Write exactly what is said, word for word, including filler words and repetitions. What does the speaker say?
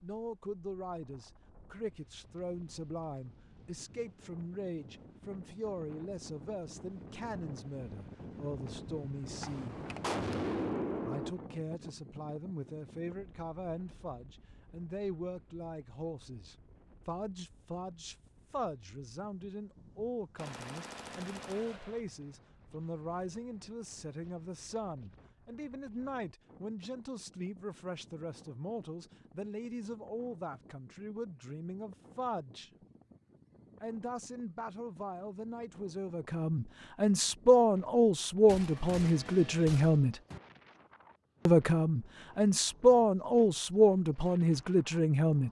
Nor could the riders, crickets thrown sublime, escape from rage, from fury less averse than cannon's murder o'er the stormy sea. I took care to supply them with their favourite cover and fudge, and they worked like horses. Fudge, fudge, fudge resounded in all companies and in all places, from the rising until the setting of the sun. And even at night, when gentle sleep refreshed the rest of mortals, the ladies of all that country were dreaming of fudge. And thus in battle vile the knight was overcome, and spawn all swarmed upon his glittering helmet. Overcome, and spawn all swarmed upon his glittering helmet.